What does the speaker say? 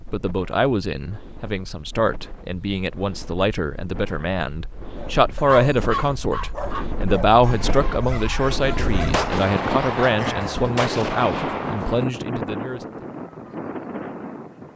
but the boat I was in, having some start, and being at once the lighter and the better manned, shot far ahead of her consort, and the bow had struck among the shoreside trees, and I had caught a branch and swung myself out, and plunged into the nearest thicket.